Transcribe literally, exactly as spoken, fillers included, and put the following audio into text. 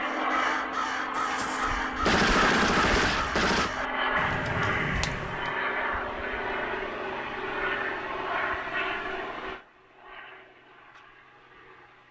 (no speech)